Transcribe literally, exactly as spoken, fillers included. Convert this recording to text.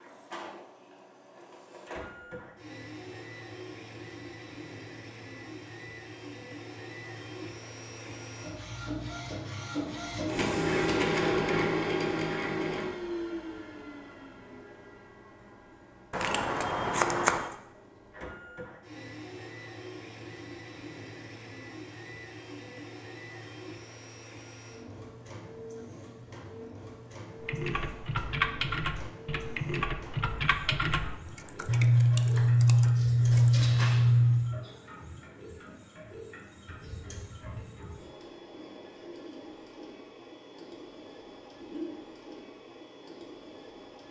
(no speech)